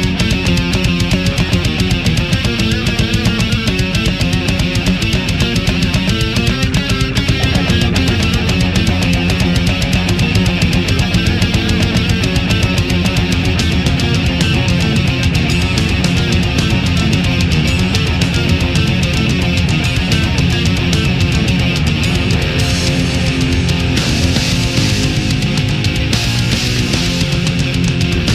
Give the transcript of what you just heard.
(no speech)